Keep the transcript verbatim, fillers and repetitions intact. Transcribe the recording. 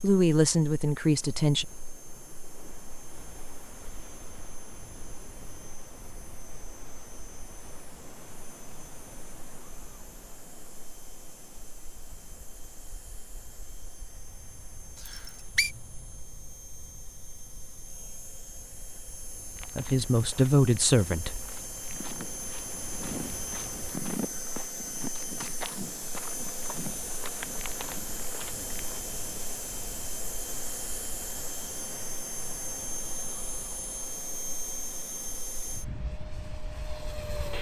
Louis listened with increased attention. Of his most devoted servant.